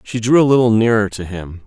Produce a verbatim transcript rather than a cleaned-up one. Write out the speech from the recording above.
She drew a little nearer to him,